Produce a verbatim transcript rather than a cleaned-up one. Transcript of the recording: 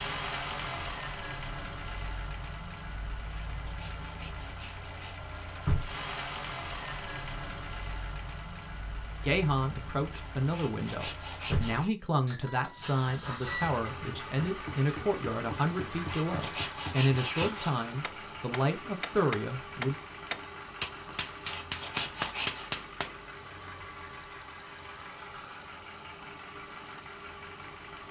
Gahan approached another window, but now he clung to that side of the tower which ended in a courtyard a hundred feet below, and in a short time the light of Thuria would